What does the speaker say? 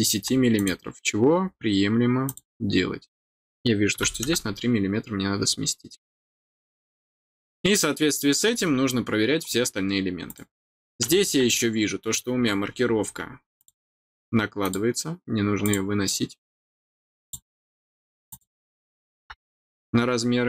10 мм, чего приемлемо делать. Я вижу, что здесь на 3 мм мне надо сместить. И в соответствии с этим нужно проверять все остальные элементы. Здесь я еще вижу то, что у меня маркировка накладывается. Мне нужно ее выносить на размеры.